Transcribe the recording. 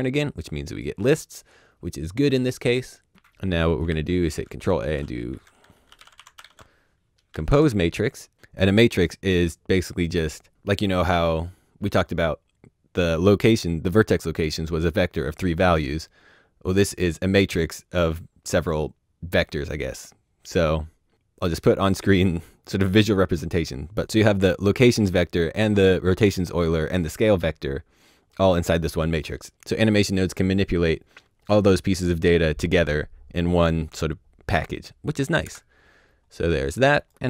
again, which means we get lists, which is good in this case. And now what we're going to do is hit Control A and do compose matrix. And a matrix is basically just like, you know how we talked about the location, the vertex locations was a vector of 3 values. Well, this is a matrix of several vectors, I guess. So I'll just put on screen sort of visual representation. But so you have the locations vector and the rotations Euler and the scale vector all inside this one matrix. So animation nodes can manipulate all those pieces of data together in one sort of package, which is nice. So there's that. And